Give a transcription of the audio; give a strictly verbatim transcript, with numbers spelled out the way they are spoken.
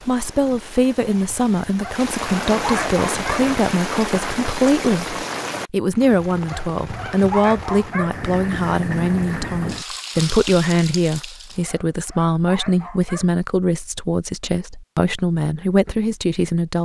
My spell of fever in the summer and the consequent doctor's bills have cleaned out my coffers completely. It was nearer one than twelve, and a wild bleak night blowing hard and raining in torrents. Then put your hand here, he said with a smile, motioning with his manacled wrists towards his chest. Emotional man who went through his duties in a dull